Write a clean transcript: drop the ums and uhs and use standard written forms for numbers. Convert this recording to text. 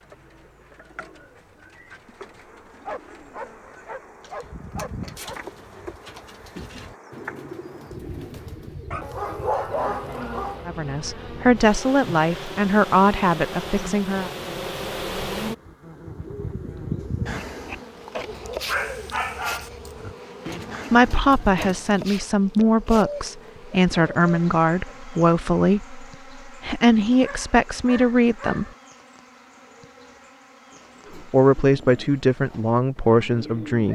Cleverness, her desolate life, and her odd habit of fixing her up. "My papa has sent me some more books," answered Ermengarde woefully, "and he expects me to read them." Or replaced by 2 different long portions of dreams.